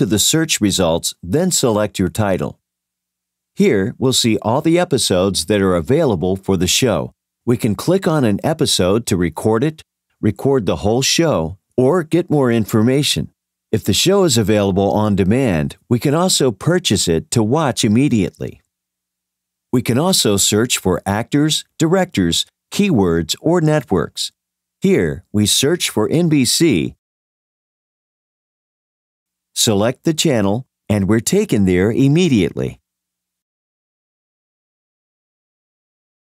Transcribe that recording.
to the search results, then select your title. Here, we'll see all the episodes that are available for the show. We can click on an episode to record it, record the whole show, or get more information. If the show is available on demand, we can also purchase it to watch immediately. We can also search for actors, directors, keywords, or networks. Here, we search for NBC, select the channel, and we're taken there immediately.